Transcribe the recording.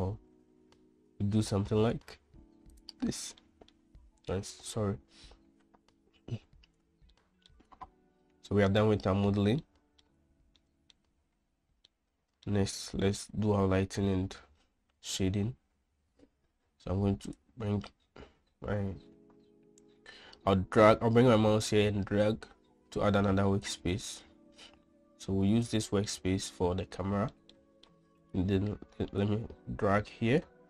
do something like this. Nice. Sorry. So we are done with our modeling. Next, let's do our lighting and shading. So I'm going to bring I'll bring my mouse here and drag to add another workspace. So we'll use this workspace for the camera, and then let me drag here